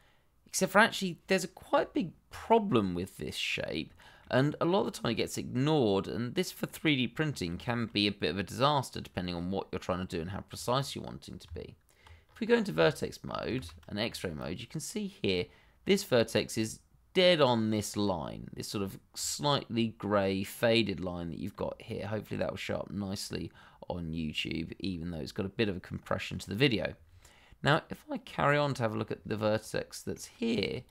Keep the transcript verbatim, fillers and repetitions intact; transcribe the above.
Except for actually, there's a quite big problem with this shape, and a lot of the time it gets ignored, and this for three D printing can be a bit of a disaster depending on what you're trying to do and how precise you're wanting to be. If we go into vertex mode and X-ray mode, you can see here, this vertex is dead on this line, this sort of slightly grey faded line that you've got here. Hopefully that will show up nicely on YouTube, even though it's got a bit of a compression to the video. Now, if I carry on to have a look at the vertex that's here,